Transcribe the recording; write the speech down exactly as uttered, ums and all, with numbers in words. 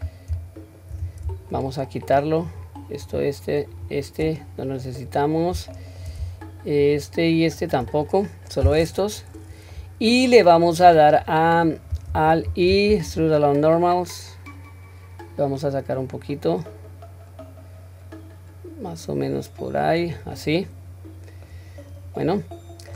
Vamos a quitarlo. Esto, este, este no necesitamos. Este y este tampoco, solo estos. Y le vamos a dar a al y extrude along normals. Vamos a sacar un poquito, más o menos por ahí, así. Bueno,